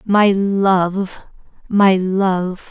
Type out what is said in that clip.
my love, my love.